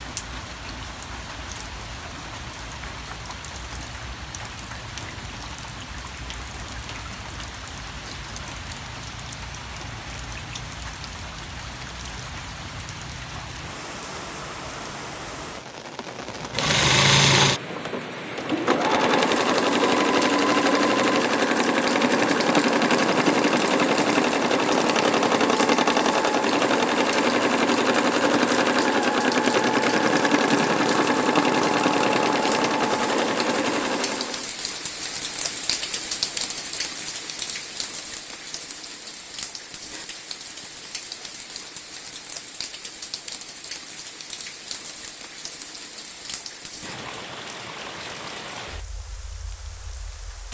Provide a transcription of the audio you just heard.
(no speech)